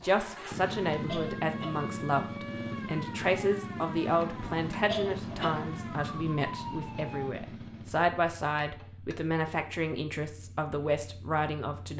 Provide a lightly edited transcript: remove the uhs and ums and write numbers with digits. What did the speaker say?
just such a neighbourhood as the monks loved, and traces of the old Plantagenet times are to be met with everywhere, side by side with the manufacturing interests of the West Riding of today.